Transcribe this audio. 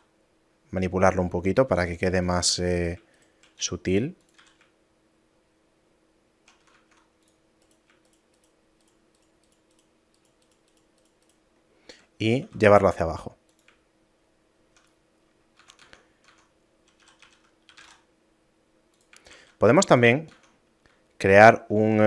manipularlo un poquito para que quede más sutil. Y llevarlo hacia abajo. Podemos también crear un